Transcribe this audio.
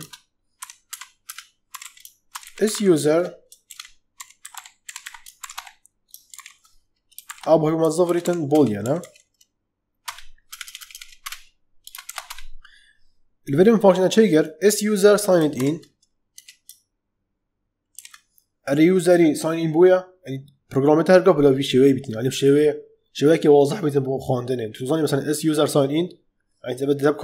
इस يوزر أبغى موظف ريتن بوليانا الفيريم فانكشن تشيجر اس يوزر سايند ان اليوزري ساين ان بويا يعني بروجرامتها قبل في شويه بتني يعني شويه كي واضح بيتن بو خواندنين توزاني مثلا اس يوزر ساين ان يعني تبدا